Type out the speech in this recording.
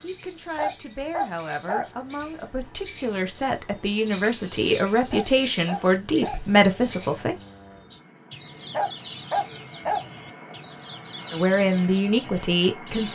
He contrived to bear, however, among a particular set at the university, a reputation for deep metaphysical thinking, wherein the uniquity consists